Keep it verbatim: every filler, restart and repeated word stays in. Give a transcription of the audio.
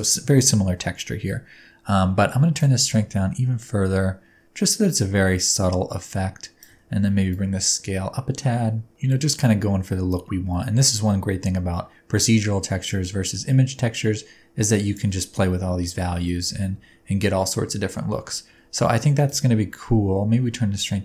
It's a very similar texture here. Um, but I'm going to turn this strength down even further, just so that it's a very subtle effect. And then maybe bring the scale up a tad, you know, just kind of going for the look we want. And this is one great thing about procedural textures versus image textures, is that you can just play with all these values and, and get all sorts of different looks. So I think that's going to be cool. Maybe we turn the strength